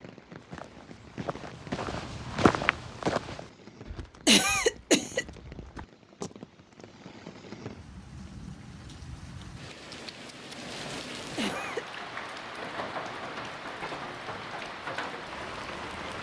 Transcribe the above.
(no speech)